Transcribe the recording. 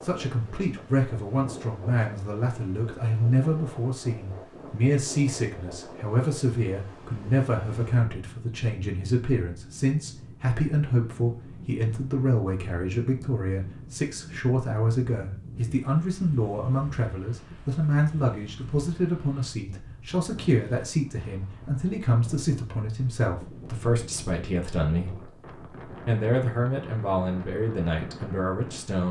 Such a complete wreck of a once strong man as the latter looked I have never before seen. Mere seasickness, however severe, could never have accounted for the change in his appearance, since, happy and hopeful, he entered the railway carriage at Victoria 6 short hours ago. Is the unwritten law among travellers that a man's luggage deposited upon a seat shall secure that seat to him until he comes to sit upon it himself? The first despite he hath done me. And there the hermit and Balin buried the knight under a rich stone